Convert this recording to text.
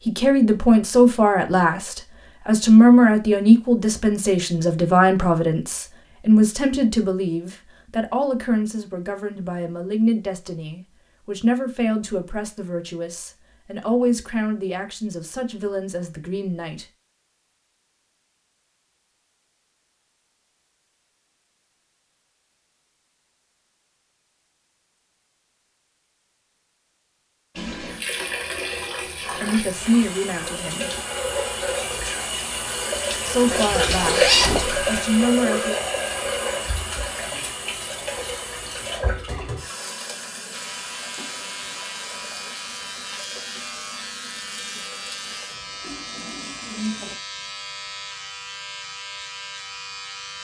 He carried the point so far at last as to murmur at the unequal dispensations of divine providence, and was tempted to believe that all occurrences were governed by a malignant destiny, which never failed to oppress the virtuous, and always crowned the actions of such villains as the Green Knight. And with a sneer remounted him. So far at last, as to murmur at the...